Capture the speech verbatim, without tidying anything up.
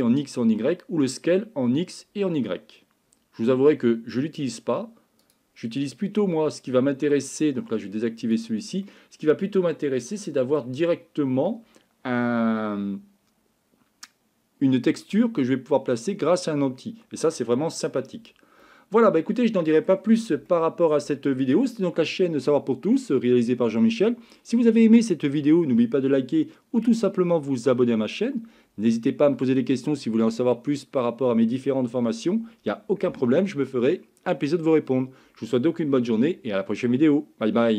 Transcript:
en X et en Y, ou le scale en X et en Y. Je vous avouerai que je ne l'utilise pas. J'utilise plutôt, moi, ce qui va m'intéresser, donc là je vais désactiver celui-ci, ce qui va plutôt m'intéresser, c'est d'avoir directement un, une texture que je vais pouvoir placer grâce à un outil. Et ça, c'est vraiment sympathique. Voilà, bah écoutez, je n'en dirai pas plus par rapport à cette vidéo. C'était donc la chaîne Savoir pour tous, réalisée par Jean-Michel. Si vous avez aimé cette vidéo, n'oubliez pas de liker ou tout simplement vous abonner à ma chaîne. N'hésitez pas à me poser des questions si vous voulez en savoir plus par rapport à mes différentes formations. Il n'y a aucun problème, je me ferai un plaisir de vous répondre. Je vous souhaite donc une bonne journée et à la prochaine vidéo. Bye bye.